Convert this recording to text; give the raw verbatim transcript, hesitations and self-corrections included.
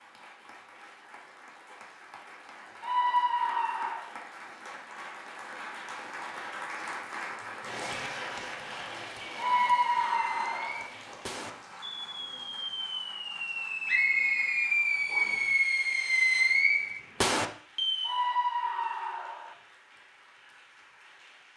(no speech)